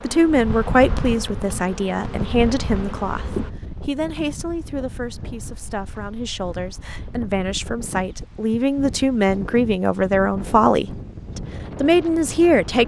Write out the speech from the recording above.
The two men were quite pleased with this idea and handed him the cloth. He then hastily threw the first piece of stuff round his shoulders and vanished from sight, leaving the two men grieving over their own folly. "The maiden is here! Take